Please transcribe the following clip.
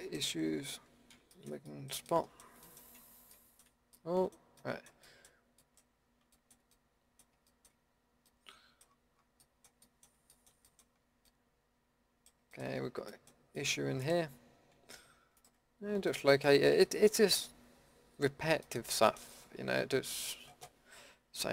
issues. Looking spot. Oh, right. Okay, we've got an issue in here. And just locate it. It's just repetitive stuff, you know, just